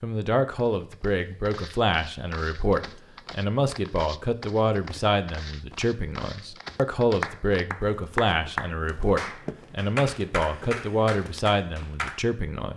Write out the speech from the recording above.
From the dark hull of the brig broke a flash and a report, and a musket ball cut the water beside them with a chirping noise. The dark hull of the brig broke a flash and a report, and a musket ball cut the water beside them with a chirping noise.